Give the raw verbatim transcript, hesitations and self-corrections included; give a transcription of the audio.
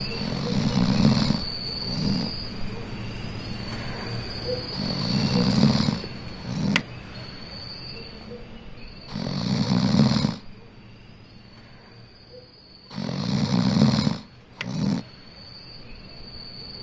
(no speech)